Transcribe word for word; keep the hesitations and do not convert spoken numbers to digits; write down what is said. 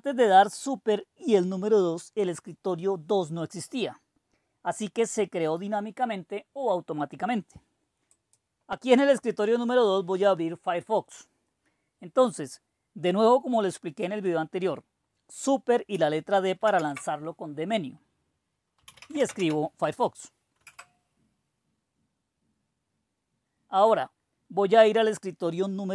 Antes de dar Super y el número dos, el escritorio dos no existía, así que se creó dinámicamente o automáticamente. Aquí en el escritorio número dos voy a abrir Firefox. Entonces, de nuevo, como lo expliqué en el video anterior, Super y la letra D para lanzarlo con dmenú. Y escribo Firefox. Ahora voy a ir al escritorio número